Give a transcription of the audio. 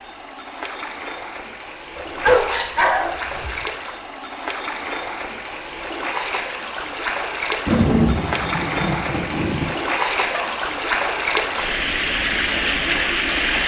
(no speech)